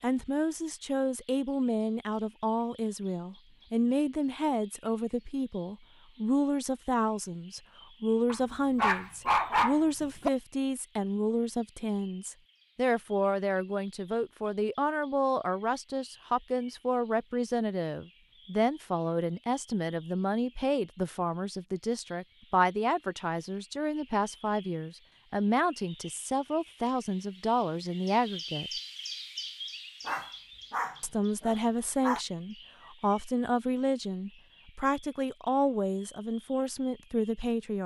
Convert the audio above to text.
And Moses chose able men out of all Israel, and made them heads over the people, rulers of thousands, rulers of hundreds, rulers of 50s, and rulers of 10s. Therefore, they are going to vote for the Honorable Erastus Hopkins for representative. Then followed an estimate of the money paid the farmers of the district by the advertisers during the past 5 years, amounting to several thousands of dollars in the aggregate. Systems that have a sanction, often of religion, practically always of enforcement through the patriarch.